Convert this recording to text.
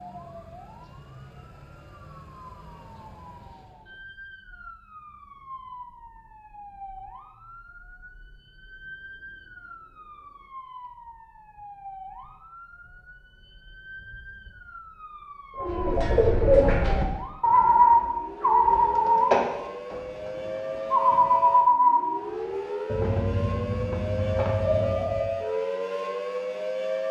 (no speech)